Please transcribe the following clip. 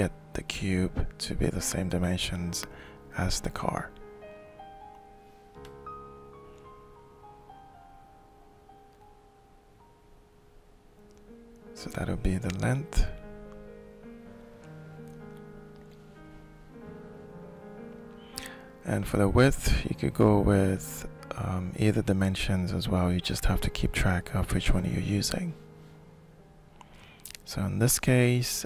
get the cube to be the same dimensions as the car. So that'll be the length. And for the width, you could go with either dimensions as well. You just have to keep track of which one you're using. So in this case,